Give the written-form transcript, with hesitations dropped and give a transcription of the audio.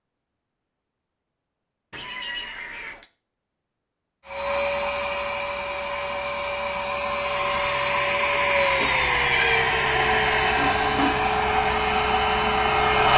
(no speech)